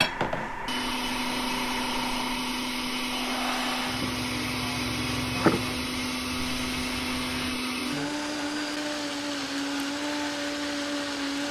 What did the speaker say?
(no speech)